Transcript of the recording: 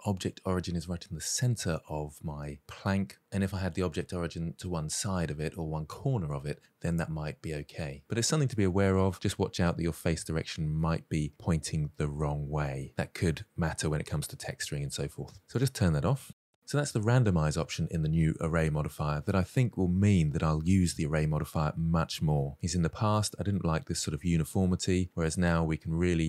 object origin is right in the center of my plank, and if I had the object origin to one side of it or one corner of it, then that might be okay. But it's something to be aware of. Just watch out that your face direction might be pointing the wrong way. That could matter when it comes to texturing and so forth. So just turn that off. So that's the randomize option in the new array modifier that I think will mean that I'll use the array modifier much more. Because in the past, I didn't like this sort of uniformity, whereas now we can really